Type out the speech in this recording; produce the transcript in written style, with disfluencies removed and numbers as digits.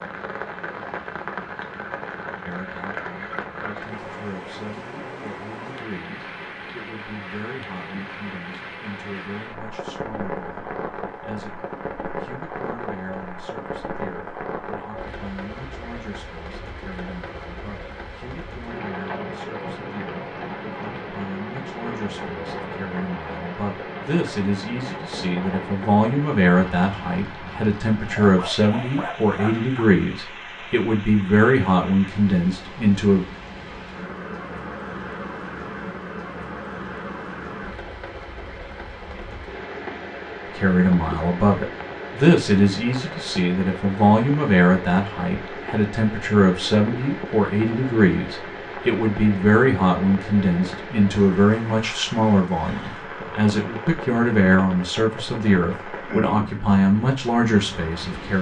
It would be very hot when condensed into a very much smaller ball, as a cubic amount of air on the surface of the Earth would occupy a much larger space to carry on. Cubic amount of air on the surface of the Earth would occupy a much larger space to carry on above it. This, it is easy to see that if a volume of air at that height had a temperature of 70 or 80 degrees, it would be very hot when condensed into a carried a mile above it. This, it is easy to see that if a volume of air at that height had a temperature of 70 or 80 degrees, it would be very hot when condensed into a very much smaller volume, as a cubic yard of air on the surface of the Earth would occupy a much larger space of carrying